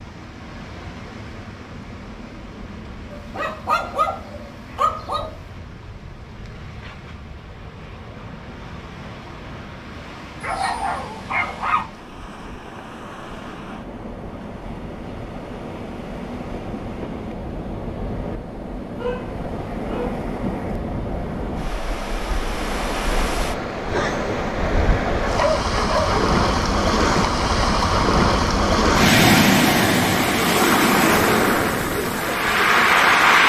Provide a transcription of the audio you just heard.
(no speech)